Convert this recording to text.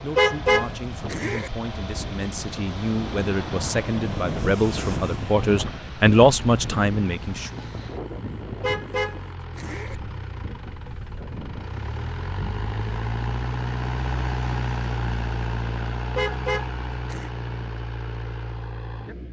No troop marching from any point in this immense city knew whether it was seconded by the rebels from other quarters, and lost much time in making sure.